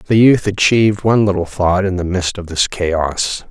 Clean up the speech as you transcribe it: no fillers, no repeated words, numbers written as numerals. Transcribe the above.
The youth achieved one little thought in the midst of this chaos.